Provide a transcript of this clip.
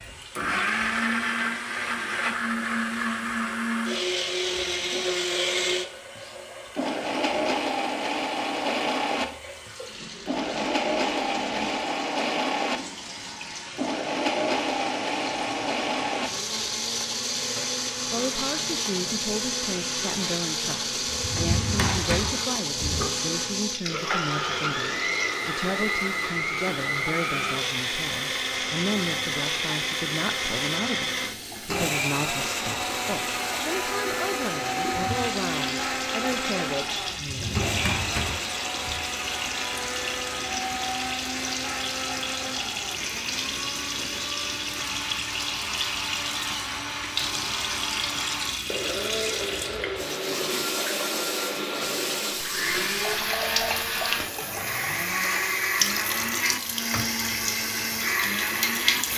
While he polished his shoes, he told his parents to chat and go in truck. They asked him if he ready to fly with him as soon as he returned with the magic windows. The travel teeth came together and buried themselves in his hair, and then Mr. Wolf found he could not pull them out again, because his mouth was stuffed full. Then he climbed over and go around, and then sandwich.